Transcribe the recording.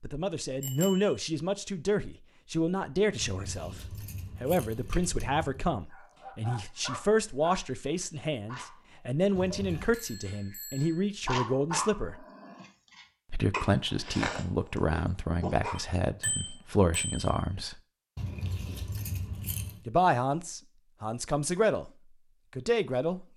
But the mother said, no, she is much too dirty. She will not dare to show herself. However, the prince would have her come, and she first washed her face and hands, and then went in and curtsied to him, and he reached her the golden slipper. Edgar clenched his teeth and looked around, throwing back his head and flourishing his arms. Goodbye, Hans. Hans comes to Gretel. Good day, Gretel.